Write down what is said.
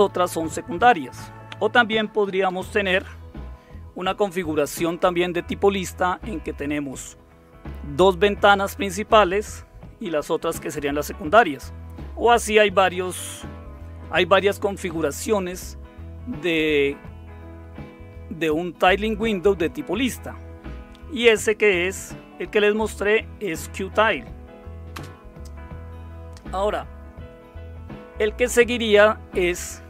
otras son secundarias. O también podríamos tener una configuración también de tipo lista en que tenemos dos ventanas principales y las otras que serían las secundarias. O así hay varias configuraciones de un tiling window de tipo lista. Y ese que es el que les mostré es Qtile. Ahora, el que seguiría es